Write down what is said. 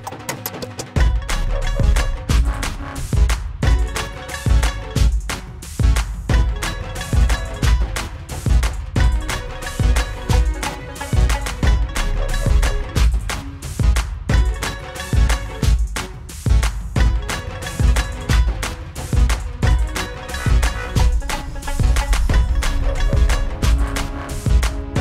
(no speech)